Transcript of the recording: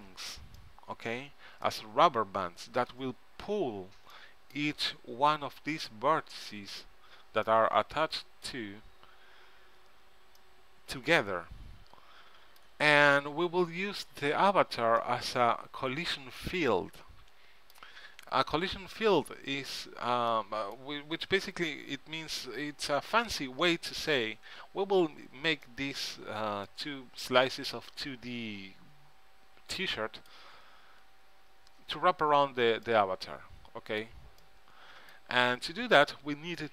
rings, okay, as rubber bands that will pull each one of these vertices that are attached together. And we will use the avatar as a collision field. A collision field is, which basically it means, it's a fancy way to say we will make these two slices of 2D t-shirt to wrap around the avatar, okay? And to do that we needed